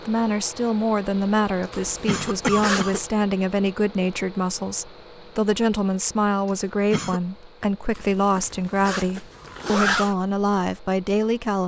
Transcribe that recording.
The manner still more than the matter of this speech was beyond the withstanding of any good natured muscles, though the gentleman's smile was a grave one, and quickly lost in gravity, who had gone alive by daily calumny.